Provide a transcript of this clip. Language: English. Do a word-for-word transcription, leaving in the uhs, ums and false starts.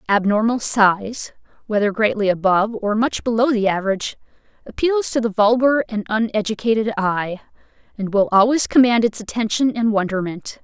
Abnormal size, whether greatly above or much below the average, appeals to the vulgar and uneducated eye, and will always command its attention and wonderment.